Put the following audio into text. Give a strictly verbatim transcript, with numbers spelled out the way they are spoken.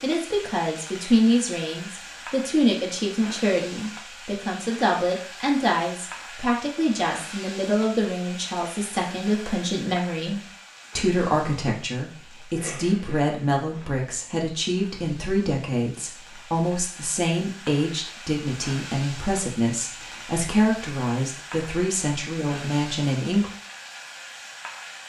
It is because between these reigns, the tunic achieves maturity, becomes a doublet, and dies practically just in the middle of the reign of Charles the Second with pungent memory. Tudor architecture, its deep red mellowed bricks had achieved in three decades almost the same aged dignity and impressiveness as characterized the three-century-old mansion in England.